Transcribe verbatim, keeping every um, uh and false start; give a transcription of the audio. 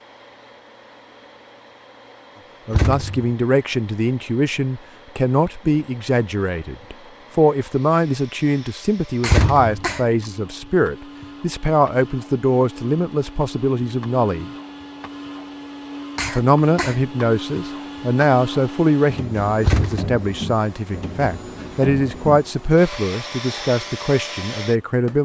thus giving direction to the intuition, cannot be exaggerated. For if the mind is attuned to sympathy with the highest phases of spirit, this power opens the doors to limitless possibilities of knowledge. Phenomena of hypnosis are now so fully recognized as established scientific fact that it is quite superfluous to discuss the question of their credibility.